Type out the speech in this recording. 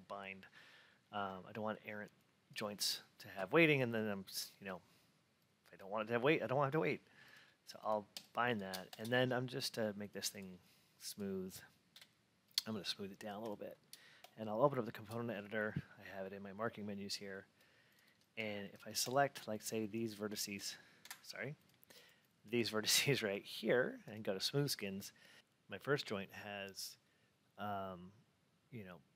bind. I don't want errant joints to have waiting, and then I'm, you know, if I don't want it to have wait, I don't want to have to wait. So I'll bind that, and then I'm just to make this thing smooth. I'm going to smooth it down a little bit, and I'll open up the component editor. I have it in my marking menus here, and if I select, like, say, these vertices right here, and go to smooth skins, my first joint has, you know,